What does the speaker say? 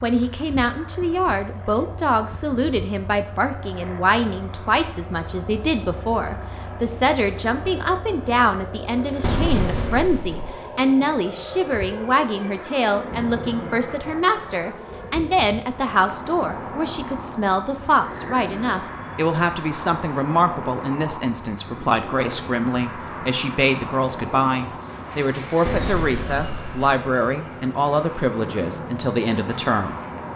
When he came out into the yard, both dogs saluted him by barking and whining twice as much as they did before, the setter jumping up and down at the end of his chain in a frenzy, and Nellie shivering, wagging her tail, and looking first at her master and then at the house door, where she could smell the fox right enough. "It will have to be something remarkable in this instance," replied Grace grimly, as she bade the girls goodbye. They were to forfeit their recess, library, and all other privileges until the end of the term.